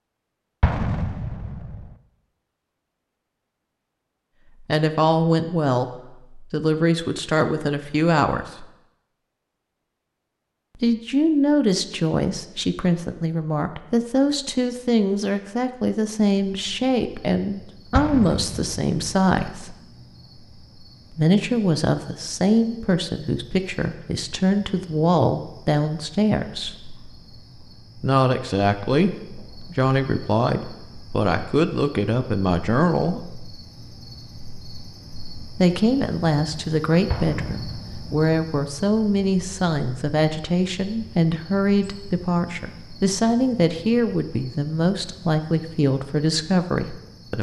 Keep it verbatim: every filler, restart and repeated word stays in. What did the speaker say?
And if all went well, deliveries would start within a few hours. Did you notice, Joyce, she presently remarked, that those two things are exactly the same shape and almost the same size? The miniature was of the same person whose picture is turned to the wall downstairs. Not exactly, Johnny replied, but I could look it up in my journal. They came at last to the great bedroom, where were so many signs of agitation and hurried departure, deciding that here would be the most likely field for discovery.